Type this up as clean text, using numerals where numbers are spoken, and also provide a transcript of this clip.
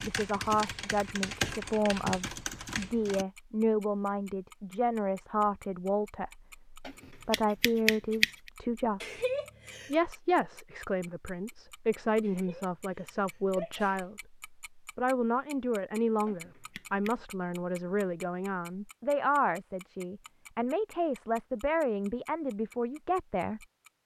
This is a harsh judgment to form of dear, noble-minded, generous-hearted Walter, but I fear it is too just. Yes, yes, exclaimed the prince, exciting himself like a self-willed child. But I will not endure it any longer. I must learn what is really going on. They are, said she, and may taste lest the burying be ended before you get there.